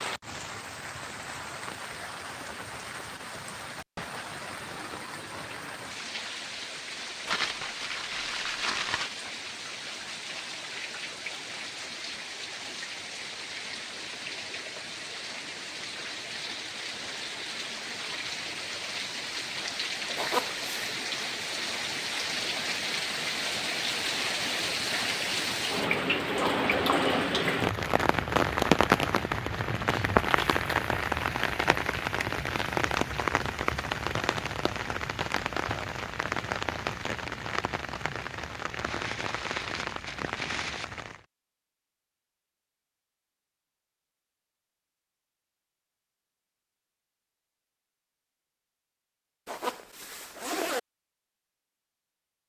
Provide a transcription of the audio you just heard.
(no speech)